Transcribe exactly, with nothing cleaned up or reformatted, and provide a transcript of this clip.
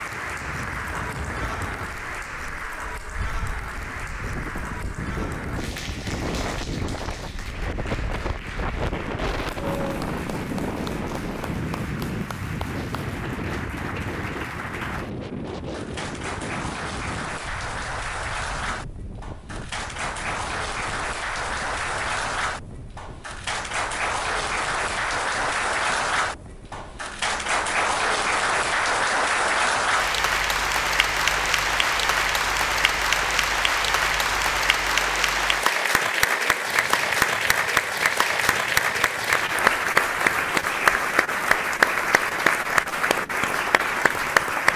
(no speech)